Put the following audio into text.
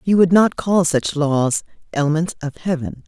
You would not call such laws elements of heaven.